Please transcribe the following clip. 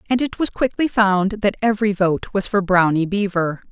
and it was quickly found that every vote was for Brownie Beaver.